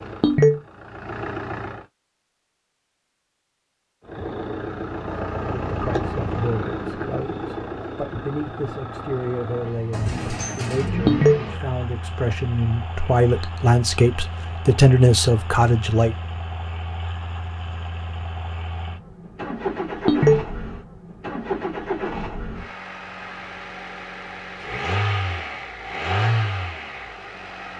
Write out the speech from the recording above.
But beneath this exterior there lay the nature which found expression in twilight landscapes, the tenderness of cottage light.